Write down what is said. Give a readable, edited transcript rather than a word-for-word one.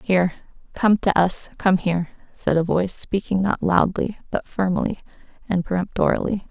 "Here, come to us, come here," said a voice, speaking not loudly, but firmly and peremptorily.